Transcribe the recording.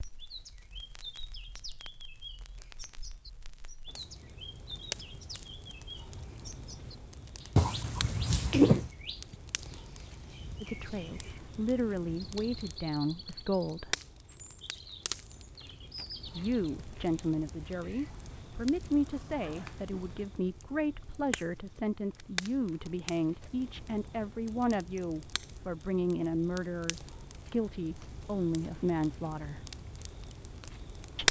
The trail, literally weighted down with gold. You, gentlemen of the jury, permit me to say that it would give me great pleasure to sentence you to be hanged, each and every one of you, for bringing in a murderer guilty only of manslaughter.